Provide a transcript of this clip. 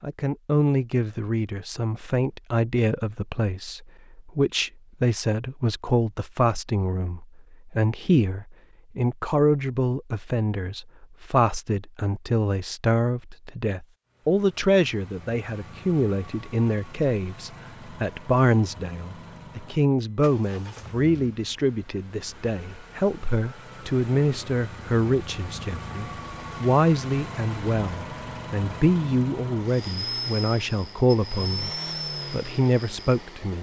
I can only give the reader some faint idea of the place, which, they said, was called the fasting room, and here incorrigible offenders fasted until they starved to death. All the treasure that they had accumulated in their caves at Barnesdale, the king's bowmen freely distributed this day. Help her to administer her riches, Geoffrey, wisely and well, and be you all ready when I shall call upon you. But he never spoke to me.